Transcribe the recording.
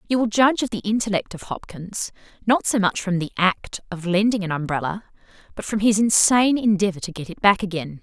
You will judge of the intellect of Hopkins, not so much from the act of lending an umbrella, but from his insane endeavour to get it back again.